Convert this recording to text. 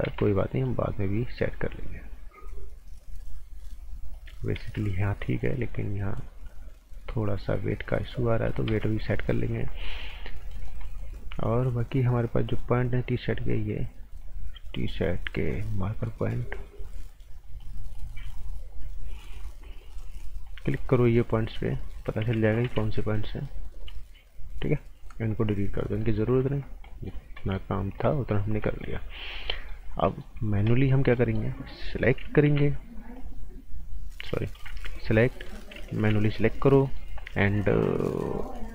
कोई बात नहीं, हम बाद में भी सेट कर लेंगे। बेसिकली यहाँ ठीक है, लेकिन यहाँ थोड़ा सा वेट का इशू आ रहा है, तो वेट भी सेट कर लेंगे। और बाकी हमारे पास जो पॉइंट है टी शर्ट के, ये टी शर्ट के मार्कर पॉइंट क्लिक करो, ये पॉइंट्स पे पता चल जाएगा कि कौन से पॉइंट्स हैं। ठीक है, इनको डिलीट कर दो, इनकी ज़रूरत नहीं, जितना काम था उतना हमने कर लिया। अब मैनुअली हम क्या करेंगे, सिलेक्ट करेंगे, सॉरी सिलेक्ट, मैनुअली सिलेक्ट करो एंड